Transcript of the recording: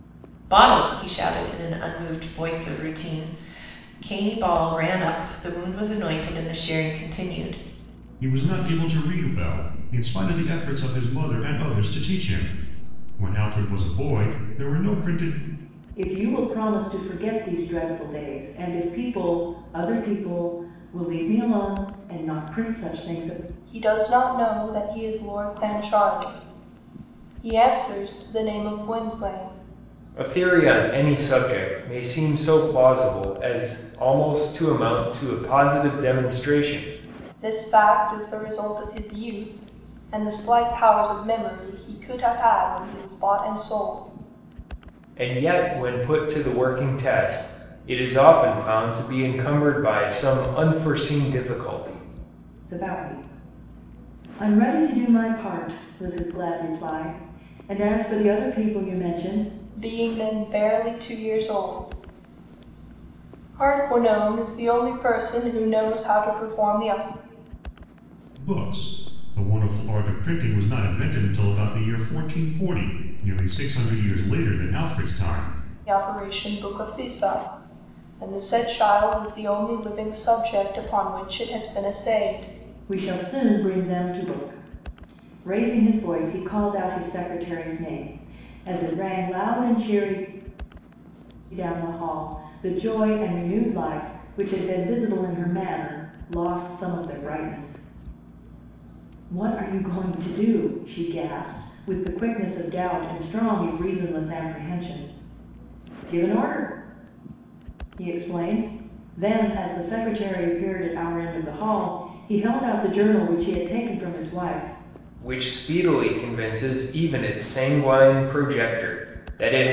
"Bottle!" he shouted in an unmoved voice of routine. Caney Ball ran up, the wound was anointed, and the shearing continued. He was not able to read well, in spite of the efforts of his mother and others to teach him. When Alfred was a boy, there were no printed... If you will promise to forget these dreadful days, and if other people, will leave me alone and not print such things... He does not know that he is Lord Clancharlie. He answers the name of Gwynplaine. A theory on any subject may seem so plausible as almost to amount to a positive demonstration. This fact is the result of his youth and the slight powers of memory he could have had when he was bought and sold. And yet, when put to the working test, it is often found to be encumbered by some unforeseen difficulty. It's about me. I'm ready to do my part, was his glad reply. And as for the other people you mentioned, being then barely 2 years old, Hardquanonne is the only person who knows how to perform the books. The wonderful art of printing was not invented until about the year 1440, nearly 600 years later than Alfred's time. The Operation Book of Fisa, and the said child is the only living subject upon which it has been essayed. We shall soon bring them to book. Raising his voice, he called out his secretary's name. As it rang loud and cheery down the hall, the joy and renewed life, which had been visible in her manner, lost some of their brightness. "What are you going to do?" she gasped, with the quickness of doubt and strong if reasonless apprehension. "Give an order," he explained. Then, as the secretary appeared at our end of the hall, he held out the journal which he had taken from his wife, which speedily convinces even its sanguine projector that it